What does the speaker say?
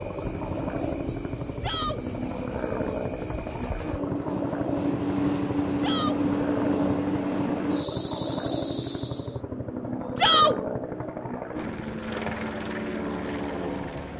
(no speech)